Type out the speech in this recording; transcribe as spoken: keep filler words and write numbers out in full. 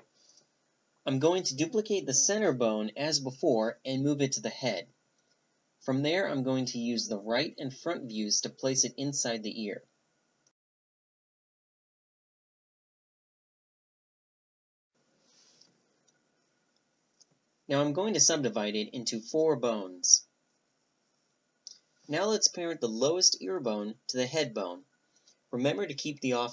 I'm going to duplicate the center bone as before and move it to the head. From there, I'm going to use the right and front views to place it inside the ear. Now I'm going to subdivide it into four bones. Now let's parent the lowest ear bone to the head bone. Remember to keep the offset